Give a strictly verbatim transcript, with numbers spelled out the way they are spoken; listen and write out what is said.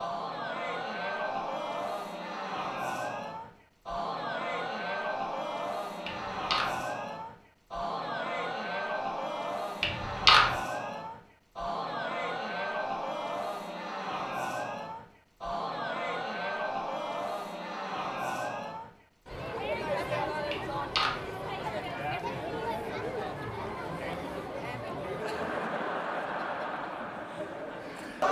(no speech)